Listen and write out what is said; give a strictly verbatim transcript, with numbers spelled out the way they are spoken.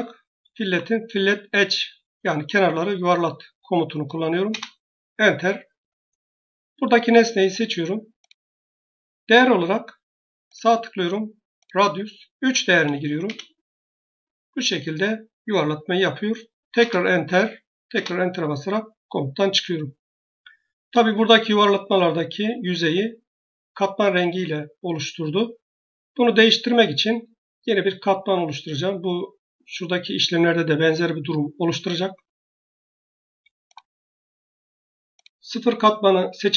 Fillet'in fillet edge yani kenarları yuvarlat komutunu kullanıyorum. Enter. Buradaki nesneyi seçiyorum. Değer olarak sağ tıklıyorum. Radius üç değerini giriyorum. Bu şekilde yuvarlatmayı yapıyor. Tekrar enter. Tekrar enter'a basarak komuttan çıkıyorum. Tabi buradaki yuvarlatmalardaki yüzeyi katman rengiyle oluşturdu. Bunu değiştirmek için yeni bir katman oluşturacağım. Bu şuradaki işlemlerde de benzer bir durum oluşturacak. Sıfır katmanı seçip